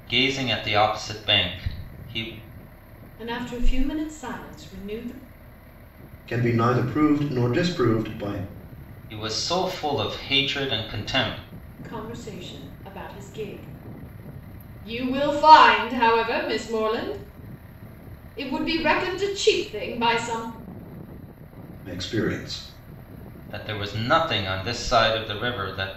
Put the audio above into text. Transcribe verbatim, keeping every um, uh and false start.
gazing at the opposite bank. He... And after a few minutes' silence, renewed the... Can be neither proved nor disproved by... He was so full of hatred and contempt. Conversation about his gig. You will find, however, Miss Morland, it would be reckoned a cheap thing by some... experience. That there was nothing on this side of the river that